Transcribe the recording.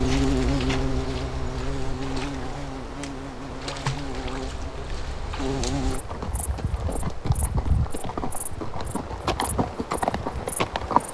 (no speech)